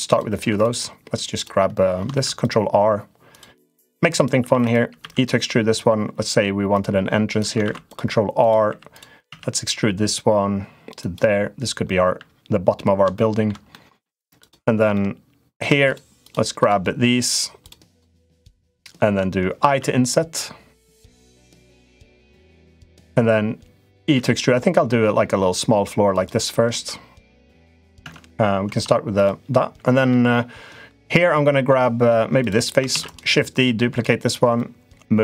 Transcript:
start with a few of those. Let's just grab this, Control R. Make something fun here. E to extrude this one. Let's say we wanted an entrance here. Control R. Let's extrude this one to there. This could be the bottom of our building. And then here, let's grab these. And then do I to inset. And then E to extrude. I think I'll do it like a little small floor like this first. We can start with that. And then here I'm going to grab maybe this face. Shift D, duplicate this one.